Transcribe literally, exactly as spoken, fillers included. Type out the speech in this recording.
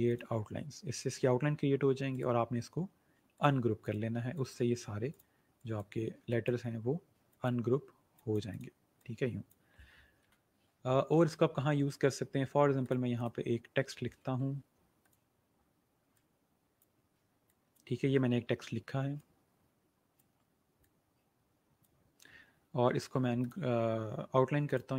Create outlines, इससे इसकी outline create हो जाएंगी और आपने इसको अनग्रुप कर लेना है, उससे ये सारे जो आपके लेटर्स हैं वो अनग्रुप हो जाएंगे। ठीक है, यूँ। और इसको आप कहाँ यूज़ कर सकते हैं? फॉर एग्जांपल मैं यहाँ पे एक टेक्स्ट लिखता हूँ। ठीक है, ये मैंने एक टेक्स्ट लिखा है और इसको मैं आउटलाइन करता हूँ